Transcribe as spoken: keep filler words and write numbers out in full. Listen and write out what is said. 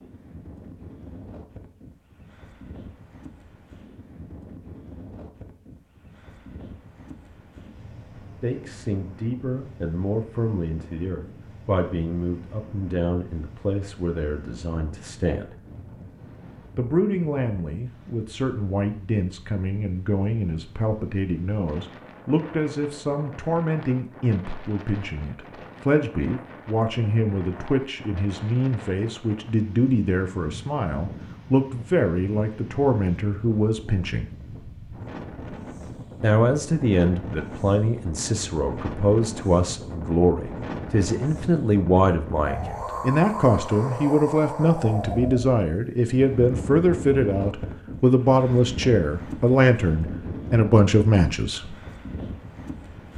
Stakes sink deeper and more firmly into the earth by being moved up and down in the place where they are designed to stand. The brooding Lamley, with certain white dints coming and going in his palpitating nose, looked as if some tormenting imp were pinching it. Fledgeby, watching him with a twitch in his mean face which did duty there for a smile, looked very like the tormentor who was pinching. Now as to the end that Pliny and Cicero proposed to us of glory, 'tis infinitely wide of my account. In that costume he would have left nothing to be desired if he had been further fitted out with a bottomless chair, a lantern, and a bunch of matches.